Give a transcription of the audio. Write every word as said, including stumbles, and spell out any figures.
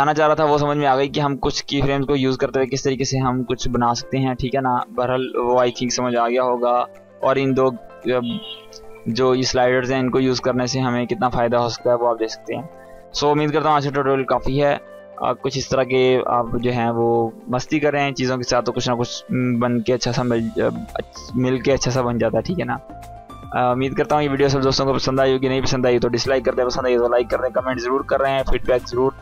आना चाह रहा था वो समझ में आ गई कि हम कुछ की फ्रेम्स को यूज़ करते हुए किस तरीके से हम कुछ बना सकते हैं, ठीक है ना। बहरहाल वो आई थिंक समझ आ गया होगा। और इन दो जो ये स्लाइडर्स हैं इनको यूज़ करने से हमें कितना फ़ायदा हो सकता है वो आप देख सकते हैं। सो so, उम्मीद करता हूँ आज का ट्यूटोरियल काफ़ी है। आ, कुछ इस तरह के आप जो हैं वो मस्ती कर रहे हैं चीज़ों के साथ तो कुछ ना कुछ बन के अच्छा सा मिल मिल के अच्छा सा बन जाता है, ठीक है ना। उम्मीद करता हूँ ये वीडियो सब दोस्तों को पसंद आई होगी। नहीं पसंद आई तो डिसलाइक कर दे, पसंद आई तो लाइक कर दें, कमेंट ज़रूर कर रहे हैं, फीडबैक ज़रूर